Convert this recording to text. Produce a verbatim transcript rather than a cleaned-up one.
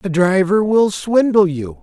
The driver will swindle you.